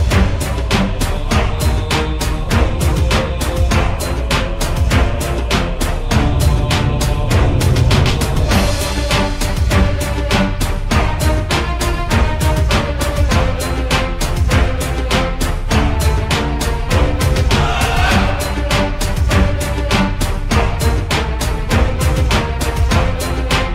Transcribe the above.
(no speech)